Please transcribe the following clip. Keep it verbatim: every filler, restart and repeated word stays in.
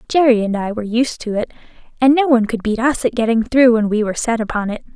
Jerry and I were used to it, and no one could beat us at getting through when we were set upon it.